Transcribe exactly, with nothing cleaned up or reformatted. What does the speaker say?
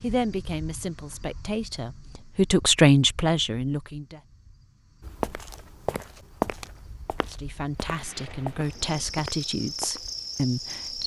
He then became a simple spectator who took strange pleasure in looking deathly fantastic and grotesque attitudes. And